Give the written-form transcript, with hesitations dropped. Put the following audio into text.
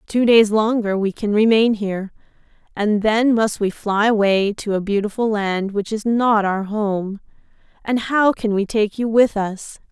2 days longer we can remain here, and then must we fly away to a beautiful land which is not our home. And how can we take you with us?